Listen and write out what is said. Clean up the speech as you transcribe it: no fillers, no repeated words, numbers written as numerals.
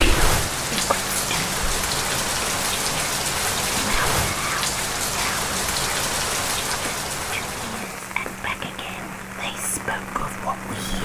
(no speech)